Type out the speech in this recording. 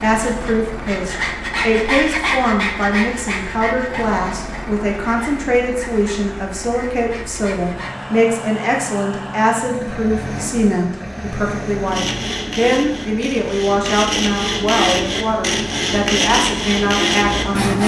Acid-proof paste. A paste formed by mixing powdered glass with a concentrated solution of silicate soda makes an excellent acid-proof cement, perfectly white. Then immediately wash out the mouth well with water that the acid may not act on the